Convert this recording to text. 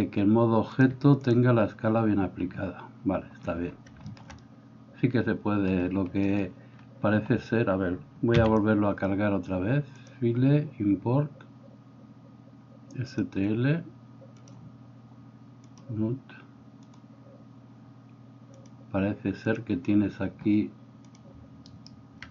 que el modo objeto tenga la escala bien aplicada. Vale, está bien. Sí que se puede, lo que parece ser, a ver, voy a volverlo a cargar otra vez. File, import, stl, nut. Parece ser que tienes aquí